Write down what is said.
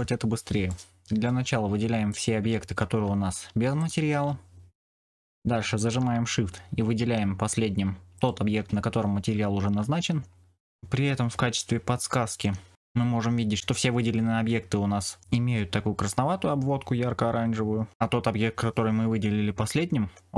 это быстрее. Для начала выделяем все объекты, которые у нас без материала. Дальше зажимаем Shift и выделяем последним тот объект, на котором материал уже назначен. При этом в качестве подсказки мы можем видеть, что все выделенные объекты у нас имеют такую красноватую обводку, ярко-оранжевую. А тот объект, который мы выделили последним,